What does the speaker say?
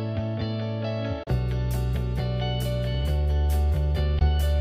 (no speech)